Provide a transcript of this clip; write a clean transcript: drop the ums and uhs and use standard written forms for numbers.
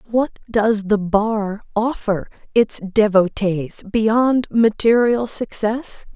What does the bar offer its devotees beyond material success?